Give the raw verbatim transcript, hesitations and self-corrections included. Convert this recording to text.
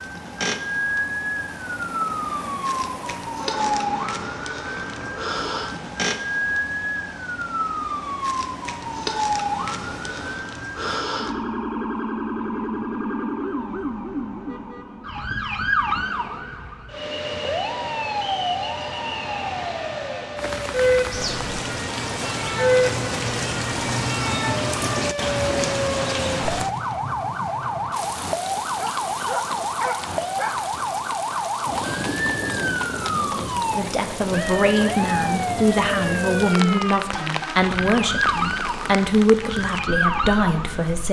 Of a brave man through the hand of a woman who loved him and worshipped him, and who would gladly have died for his sake.